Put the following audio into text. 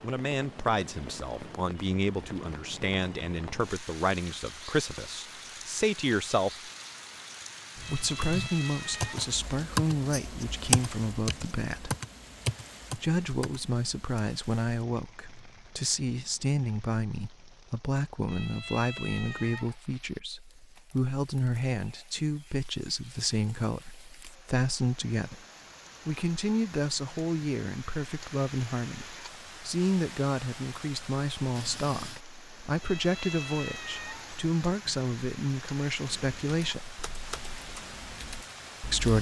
When a man prides himself on being able to understand and interpret the writings of Chrysippus, say to yourself, what surprised me most was a sparkling light which came from above the bed. Judge what was my surprise when I awoke, to see standing by me a black woman of lively and agreeable features, who held in her hand 2 bitches of the same color, fastened together. We continued thus a whole year in perfect love and harmony. Seeing that God had increased my small stock, I projected a voyage, to embark some of it in commercial speculation. Extraordinary.